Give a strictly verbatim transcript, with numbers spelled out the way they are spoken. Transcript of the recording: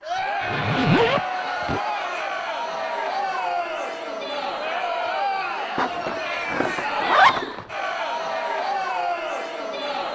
(no speech)